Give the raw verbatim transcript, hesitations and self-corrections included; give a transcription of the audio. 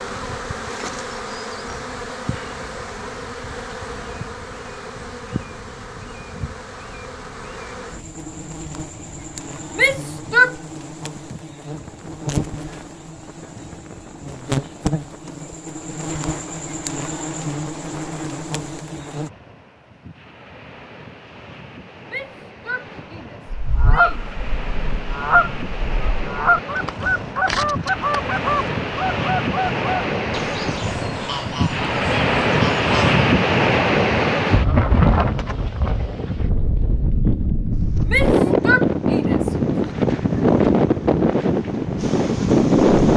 (no speech)